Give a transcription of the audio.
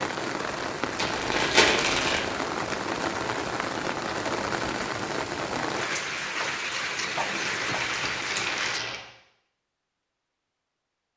(no speech)